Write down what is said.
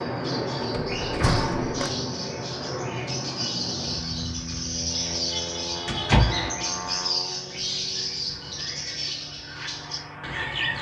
(no speech)